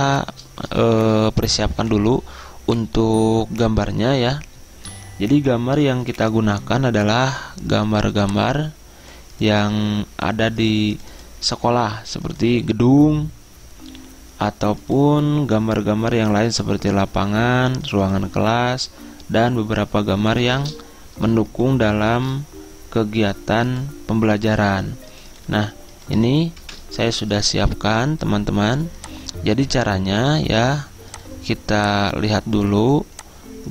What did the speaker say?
persiapkan dulu untuk gambarnya ya. Jadi gambar yang kita gunakan adalah gambar-gambar yang ada di sekolah seperti gedung ataupun gambar-gambar yang lain seperti lapangan, ruangan kelas, dan beberapa gambar yang mendukung dalam kegiatan pembelajaran. Nah, ini saya sudah siapkan teman-teman. Jadi caranya ya, kita lihat dulu